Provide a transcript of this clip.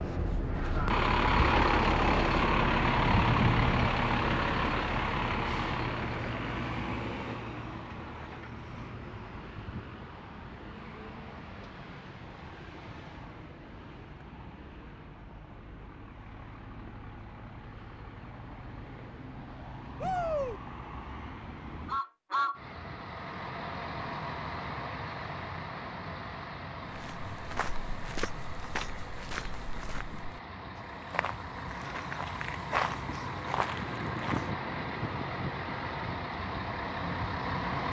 (no speech)